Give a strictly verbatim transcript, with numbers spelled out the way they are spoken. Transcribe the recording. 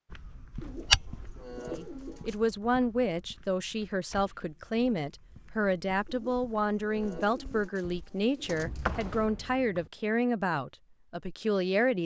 It was one which, though she herself could claim it, her adaptable, wandering, Weltbürgerliche nature had grown tired of caring about, a peculiarity